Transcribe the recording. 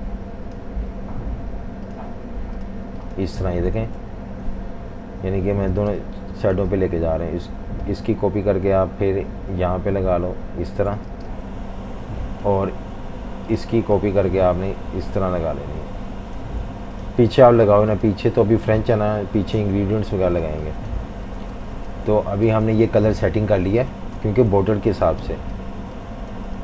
इस तरह ये देखें, यानी कि मैं दोनों साइडों पे लेके जा रहे हैं। इसकी कॉपी करके आप फिर यहाँ पे लगा लो इस तरह, और इसकी कॉपी करके आपने इस तरह लगा लेनी है। पीछे आप लगाओ ना, पीछे तो अभी फ्रेंच है ना, पीछे इंग्रेडिएंट्स वगैरह लगाएंगे। तो अभी हमने ये कलर सेटिंग कर लिया क्योंकि बॉर्डर के हिसाब से।